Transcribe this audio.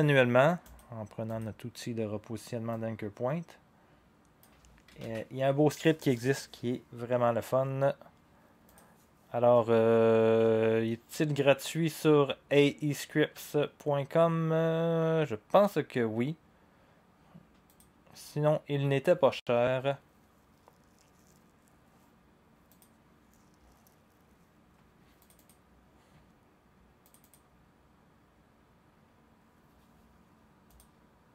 manuellement en prenant notre outil de repositionnement d'anchor point. Il y a un beau script qui existe qui est vraiment le fun. Alors, est-il gratuit sur aescripts.com? Je pense que oui. Sinon, il n'était pas cher.